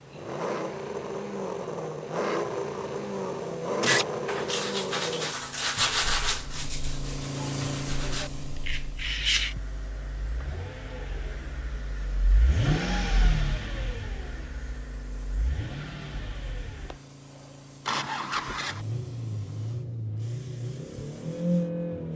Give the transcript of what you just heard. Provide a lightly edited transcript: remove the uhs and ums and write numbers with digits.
(no speech)